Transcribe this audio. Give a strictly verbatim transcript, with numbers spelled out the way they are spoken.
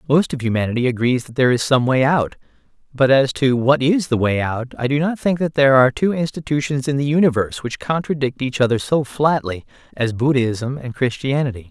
Most of humanity agrees that there is some way out. But as to what is the way out, I do not think that there are two institutions in the universe which contradict each other so flatly as Buddhism and Christianity.